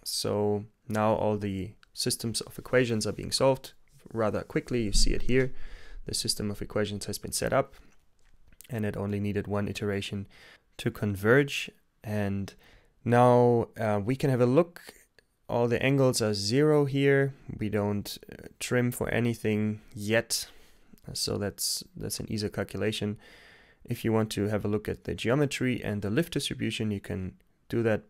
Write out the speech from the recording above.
So now all the systems of equations are being solved rather quickly. You see it here. The system of equations has been set up, and it only needed one iteration to converge. And now we can have a look. All the angles are 0 here. We don't trim for anything yet. So that's an easy calculation. If you want to have a look at the geometry and the lift distribution, you can do that